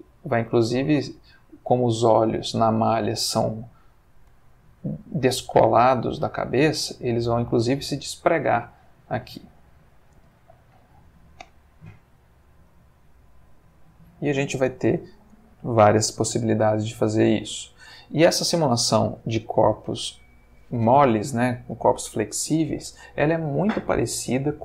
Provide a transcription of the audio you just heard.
inclusive, como os olhos na malha são descolados da cabeça, eles vão inclusive se despregar aqui. E a gente vai ter várias possibilidades de fazer isso. E essa simulação de corpos moles, né, com corpos flexíveis, ela é muito parecida